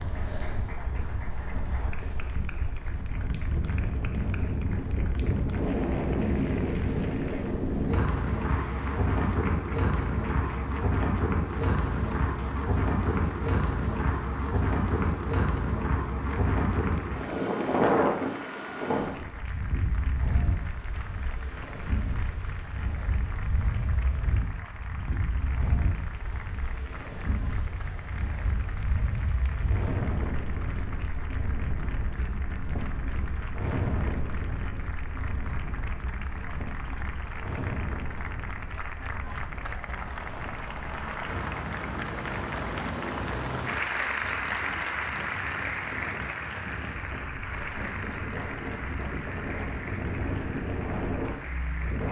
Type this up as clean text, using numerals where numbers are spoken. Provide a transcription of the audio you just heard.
(no speech)